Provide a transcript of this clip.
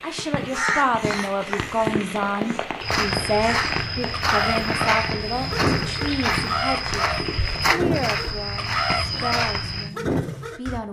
"I shall let your father know of your goings-on," she said, recovering herself a little, as the trees and hedges, clear of flies, stars, feet on